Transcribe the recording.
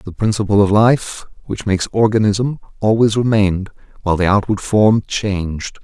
the principle of life, which makes organism, always remained, while the outward form changed.